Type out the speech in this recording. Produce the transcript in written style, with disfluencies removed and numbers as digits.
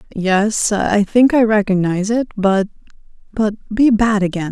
Yes, I think I recognize it, but be bad again.